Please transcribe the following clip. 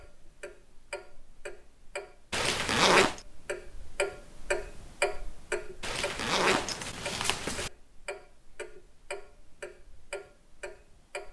(no speech)